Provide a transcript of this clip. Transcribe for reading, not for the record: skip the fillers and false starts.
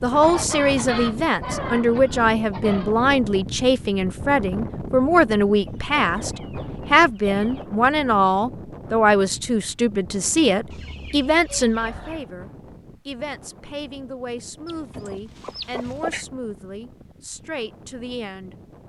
The whole series of events under which I have been blindly chafing and fretting for more than a week past have been, one and all, though I was too stupid to see it, events in my favor, events paving the way smoothly and more smoothly straight to the end.